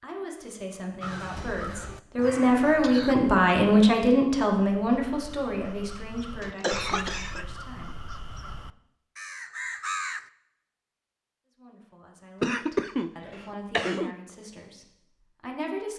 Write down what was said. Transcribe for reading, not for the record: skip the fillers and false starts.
I was to say something about birds. There was never a week went by in which I didn't tell them a wonderful story of a strange bird I had seen for the first time. As wonderful as I looked at one of the unmarried sisters. I never discovered